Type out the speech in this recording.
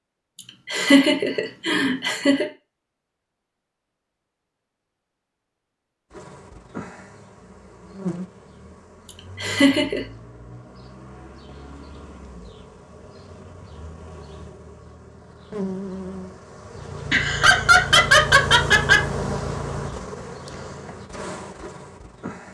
(no speech)